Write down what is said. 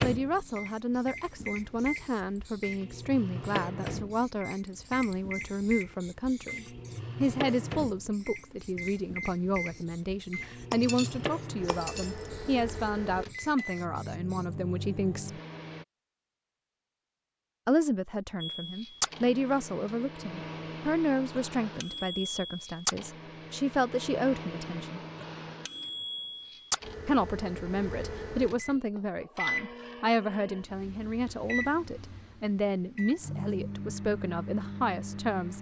Lady Russell had another excellent one at hand for being extremely glad that Sir Walter and his family were to remove from the country. His head is full of some books that he is reading upon your recommendation, and he wants to talk to you about them. He has found out something or other in one of them which he thinks—" Elizabeth had turned from him. Lady Russell overlooked him. Her nerves were strengthened by these circumstances. She felt that she owed him attention. "I cannot pretend to remember it, but it was something very fine. I overheard him telling Henrietta all about it, and then Miss Elliot was spoken of in the highest terms.